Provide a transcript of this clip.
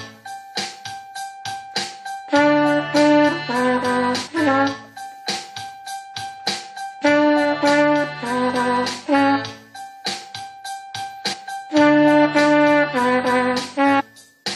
(no speech)